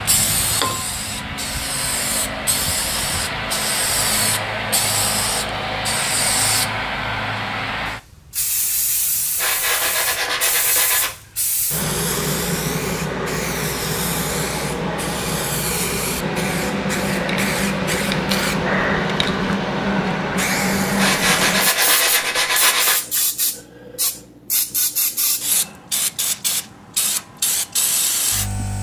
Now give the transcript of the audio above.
(no speech)